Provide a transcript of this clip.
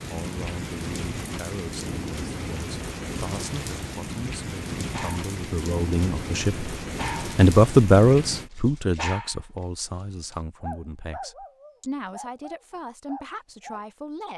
all-round arrows and was fastened at the bottoms, making a tumble with the rolling of the ship. And above the barrels, food jugs of all sizes hung from wooden pegs. Now as I did at first, and perhaps a trifle less.